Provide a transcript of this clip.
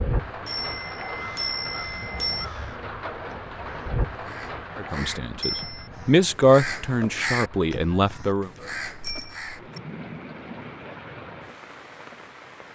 Circumstances. Miss Garth turned sharply and left the room.